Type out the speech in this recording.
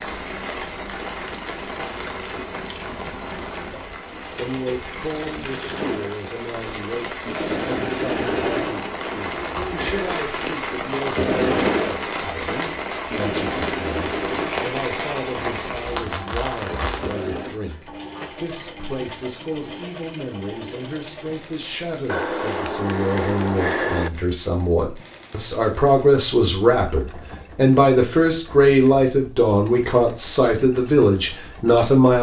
Anyway, Chrome disappears and now he wakes with a sudden heartbeat speed. Should I seek your advice, cousin? Answered the boy, and I saw that his eye was wild as though with drink. This place is full of evil memories, and her strength is shattered, said the Signor Henriette after somewhat. Our progress was rapid, and by the first grey light of dawn we caught sight of the village, not a mile